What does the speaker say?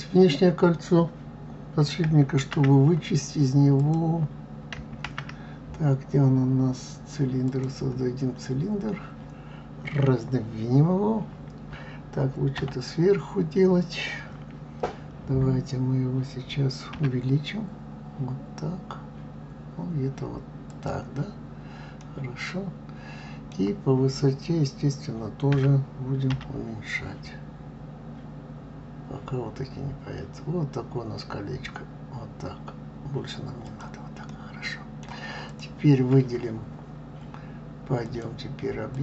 Внешнее кольцо подшипника, чтобы вычесть из него. Так, где он у нас? Цилиндр. Создадим цилиндр. Раздвинем его. Так, лучше это сверху делать. Давайте мы его сейчас увеличим. Вот так. Ну, где-то вот так, да? Хорошо. И по высоте, естественно, тоже будем уменьшать. Пока вот эти не появятся. Вот такое у нас колечко. Вот так. Больше нам не надо. Вот так. Хорошо. Теперь выделим. Пойдем теперь объем.